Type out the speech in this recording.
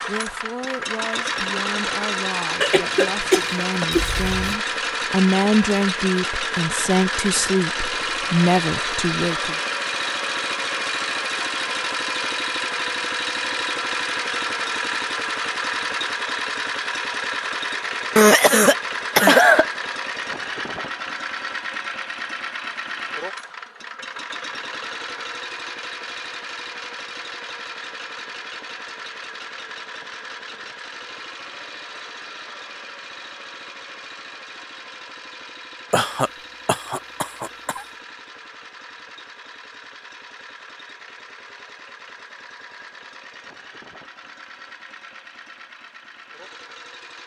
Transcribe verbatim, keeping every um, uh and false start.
Wherefore it was beyond our law that blessed men would sin. A man drank deep and sank to sleep, never to wake again.